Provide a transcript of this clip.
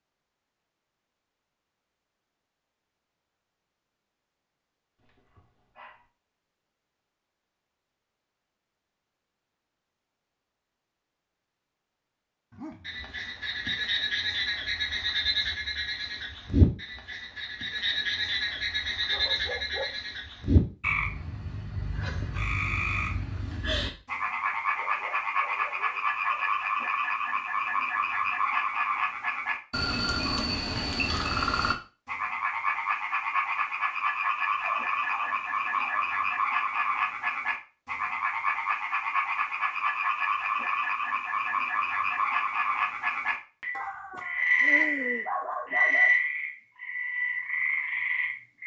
(no speech)